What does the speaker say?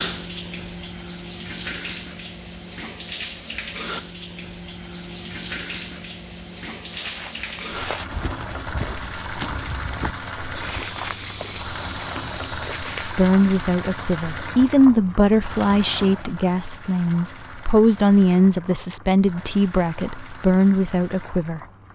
Burned without a quiver. Even the butterfly-shaped gas flames posed on the ends of the suspended T-bracket burned without a quiver.